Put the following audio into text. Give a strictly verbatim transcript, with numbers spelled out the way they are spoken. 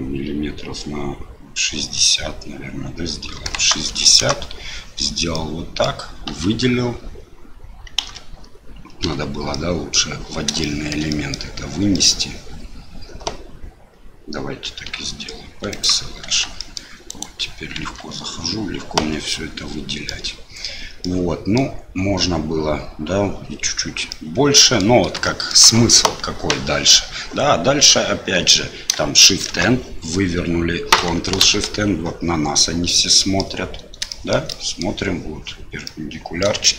миллиметров на шестьдесят, наверное, да, сделал шестьдесят, сделал вот так, выделил. Надо было, да, лучше в отдельные элементы это вынести. Давайте так и сделаем. Pipe Selection. Вот, теперь легко захожу, легко мне все это выделять. Вот, ну, можно было, да, и чуть-чуть больше, но вот как смысл какой дальше. Да, дальше опять же, там Shift-N, вывернули, Ctrl-Shift-N, вот на нас они все смотрят, да, смотрим, вот, перпендикулярчики.